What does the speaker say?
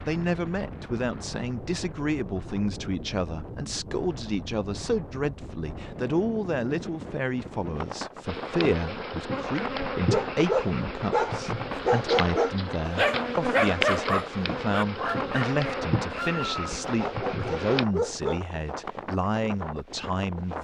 They never met without saying disagreeable things to each other and scolded each other so dreadfully that all their little fairy followers, for fear, would creep into acorn cups and hide them there. Off the ass's head from the clown and left him to finish his sleep with his own silly head, lying on the thyme and